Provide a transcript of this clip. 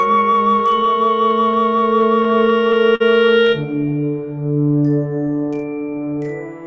(no speech)